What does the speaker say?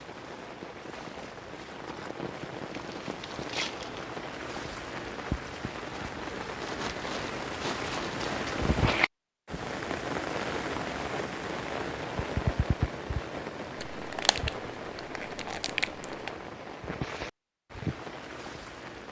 (no speech)